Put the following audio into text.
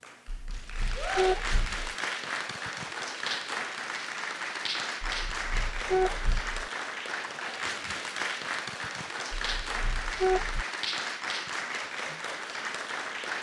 (no speech)